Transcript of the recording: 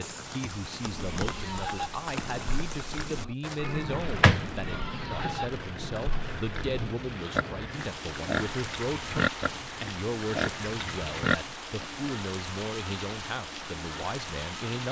He who sees the mote in another's eye had need to see the beam in his own. That indeed unsaid of himself, the dead woman was frightened at the one with her throat cut. And your worship knows well that the fool knows more in his own house than the wise man in another.